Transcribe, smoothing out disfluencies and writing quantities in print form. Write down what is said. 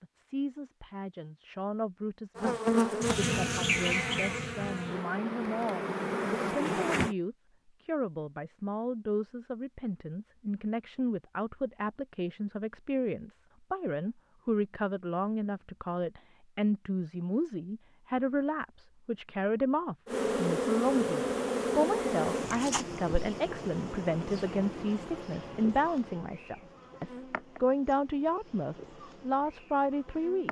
But Caesar's pageant shorn of Brutus' boots, which had Hadrian's best friend remind him all, the simple of youth, curable by small doses of repentance in connection with outward applications of experience. Byron, who recovered long enough to call it enthusiasmus, had a relapse which carried him off and prolonged it. For myself, I have discovered an excellent preventive against seasickness in balancing myself. Going down to Yarmouth last Friday 3 weeks.